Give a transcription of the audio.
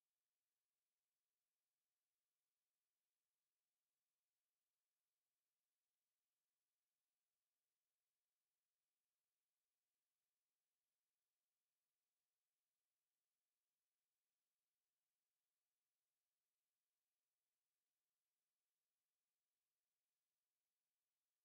(no speech)